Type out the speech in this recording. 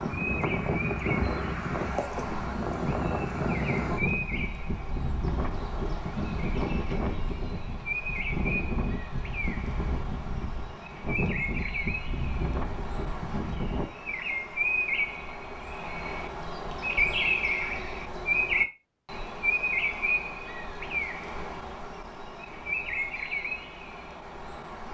(no speech)